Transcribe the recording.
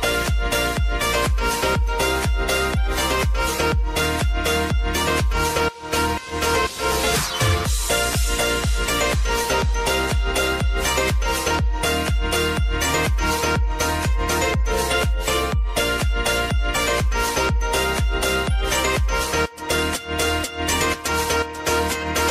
(no speech)